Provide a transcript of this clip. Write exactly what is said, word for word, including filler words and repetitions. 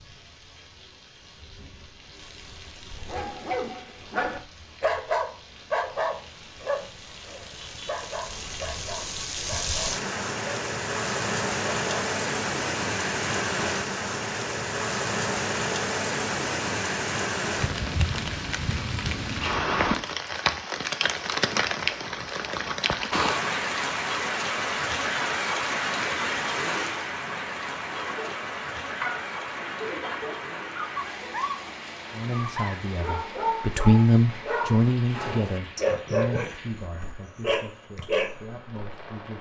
Inside the other, between them, joining them together, Donald T-Bar focused his shift to the utmost with